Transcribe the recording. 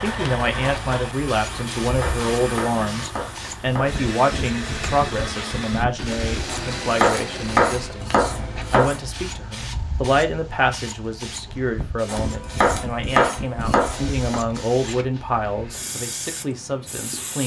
thinking that my aunt might have relapsed into one of her old alarms and might be watching the progress of some imaginary conflagration in the distance, I went to speak to her. The light in the passage was obscured for a moment, and my aunt came out, moving among old wooden piles of a sickly substance